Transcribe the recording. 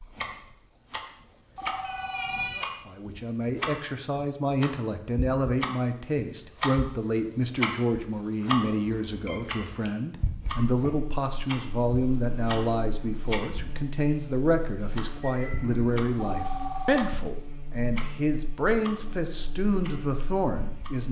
"By which I may exercise my intellect and elevate my taste," wrote the late Mr. George Morine many years ago to a friend, and the little posthumous volume that now lies before us contains the record of his quiet literary life. "Dreadful! and his brains festooned the thorn" is